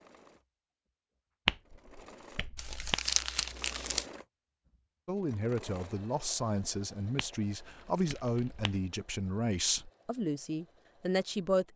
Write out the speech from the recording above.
Sole inheritor of the lost sciences and mysteries of his own and the Egyptian race. Of Lucy, than that she both